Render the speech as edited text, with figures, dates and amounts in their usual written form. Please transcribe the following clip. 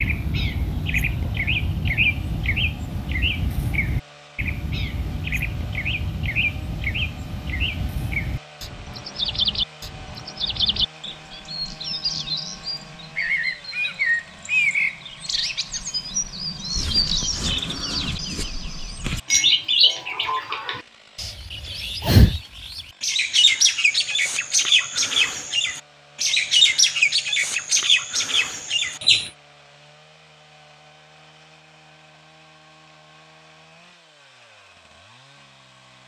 (no speech)